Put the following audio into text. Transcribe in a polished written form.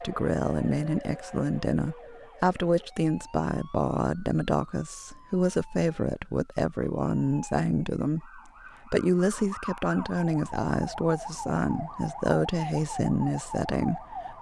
to grill and made an excellent dinner, after which the inspired bard Demodocus, who was a favorite with everyone, sang to them. But Ulysses kept on turning his eyes towards the sun, as though to hasten his setting,